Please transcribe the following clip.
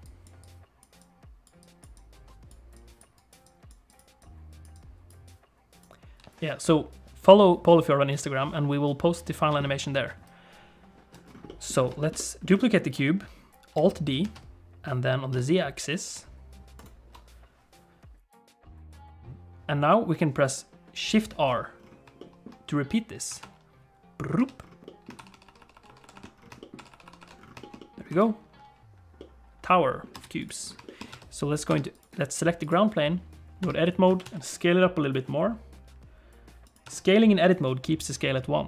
Yeah, so follow Polyfjord on Instagram and we will post the final animation there. So let's duplicate the cube, Alt-D, and then on the Z-axis. And now we can press Shift-R to repeat this. There we go. Tower of cubes. So let's select the ground plane, go to edit mode and scale it up a little bit more. Scaling in edit mode keeps the scale at 1.